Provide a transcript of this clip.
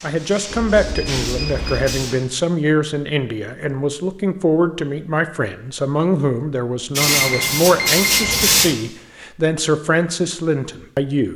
I had just come back to England after having been some years in India and was looking forward to meet my friends, among whom there was none I was more anxious to see than Sir Francis Linton, IU.